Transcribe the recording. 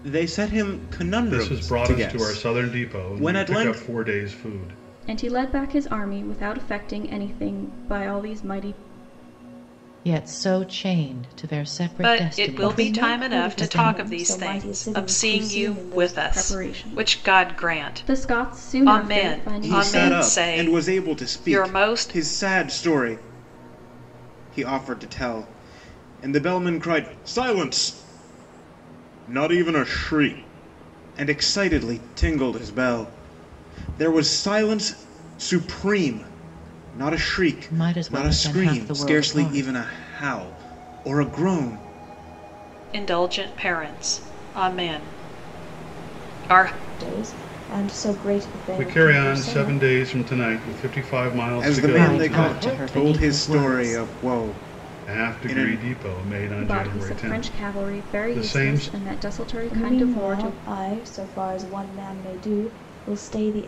They set him conundrums. This has brought us to our southern depot, and we picked up 4 days' food. And he led back his army without affecting anything by all these mighty... Yet so chained to their separate destiny. But it will be time enough to talk of these things, of seeing you with us, which God grant. The Scots soon Amen. He sat up and was able to speak his sad story. He offered to tell, and the bellman cried, "Silence! Not even a shriek," and excitedly tingled his bell. There was silence supreme. Not a shriek, not a scream, scarcely even a howl, or a groan. Indulgent parents. Amen. Our days, and so great we carry on 7 days from tonight with 55 miles to go. As the man they caught told his story of woe. A half-degree depot made on January 10th. French cavalry, very useless in that desultory kind of war. I, so far as one man may do, will stay the